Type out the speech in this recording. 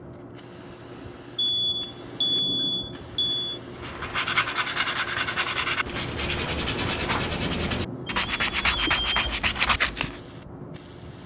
(no speech)